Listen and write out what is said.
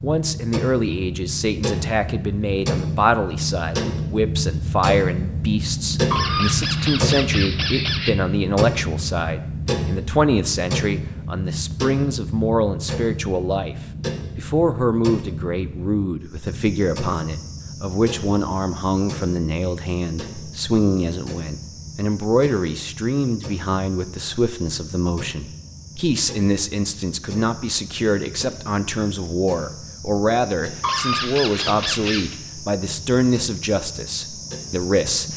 Once in the early ages, Satan's attack had been made on the bodily side, with whips and fire and beasts. In the 16th century, it had been on the intellectual side. In the 20th century, on the springs of moral and spiritual life. Before her moved a great rood with a figure upon it, of which one arm hung from the nailed hand, swinging as it went. An embroidery streamed behind with the swiftness of the motion. Peace in this instance could not be secured except on terms of war, or rather, since war was obsolete, by the sternness of justice. The Riss,